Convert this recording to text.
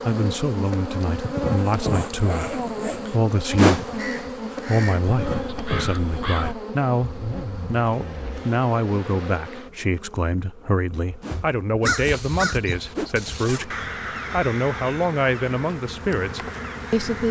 I've been so lonely tonight, and last night too. All this year, all my life," he suddenly cried. "Now I will go back," she exclaimed, hurriedly. "I don't know what day of the month it is," said Scrooge. "I don't know how long I have been among the spirits."